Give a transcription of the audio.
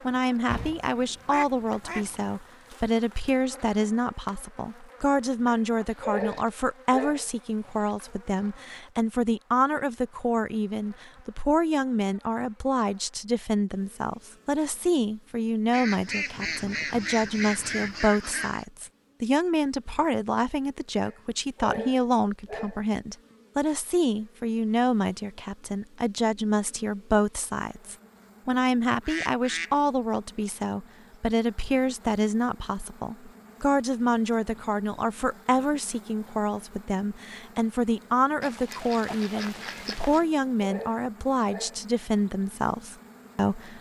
When I am happy, I wish all the world to be so, but it appears that is not possible. Guards of Monsieur the Cardinal are forever seeking quarrels with them, and for the honor of the corps even, the poor young men are obliged to defend themselves. Let us see, for you know, my dear captain, a judge must hear both sides. The young man departed, laughing at the joke which he thought he alone could comprehend. Let us see, for you know, my dear captain, a judge must hear both sides. When I am happy, I wish all the world to be so, but it appears that is not possible. Guards of Monsieur the Cardinal are forever seeking quarrels with them, and for the honor of the corps even, the poor young men are obliged to defend themselves. So,